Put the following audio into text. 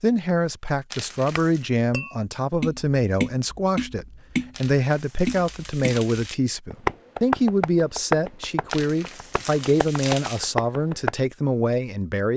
Then Harris packed the strawberry jam on top of a tomato and squashed it, and they had to pick out the tomato with a teaspoon. "Think he would be upset," she queried, "if I gave a man a sovereign to take them away and bury